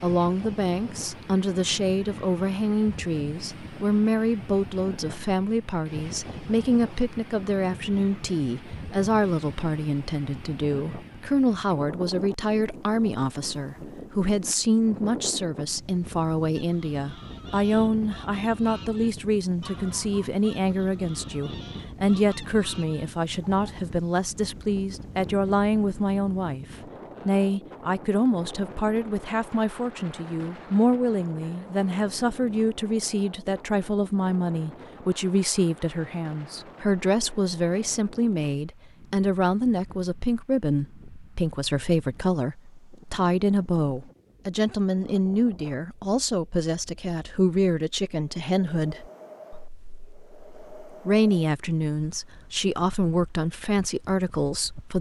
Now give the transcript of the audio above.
Along the banks, under the shade of overhanging trees, were merry boatloads of family parties making a picnic of their afternoon tea, as our little party intended to do. Colonel Howard was a retired Army officer who had seen much service in faraway India. I own I have not the least reason to conceive any anger against you, and yet curse me if I should not have been less displeased at your lying with my own wife. Nay, I could almost have parted with half my fortune to you more willingly than have suffered you to receive that trifle of my money which you received at her hands. Her dress was very simply made, and around the neck was a pink ribbon, pink was her favorite color, tied in a bow. A gentleman in New Deer also possessed a cat who reared a chicken to henhood. Rainy afternoons, she often worked on fancy articles for